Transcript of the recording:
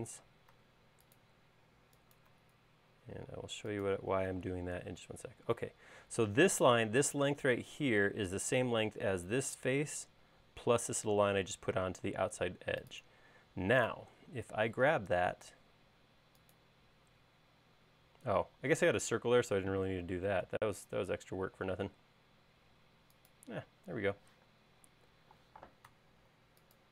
And I will show you why I'm doing that in just one sec. Okay, so this line, this length right here is the same length as this face plus this little line I just put onto the outside edge. Now, if I grab that, oh, I guess I got a circle there, so I didn't really need to do that. That was extra work for nothing. There we go.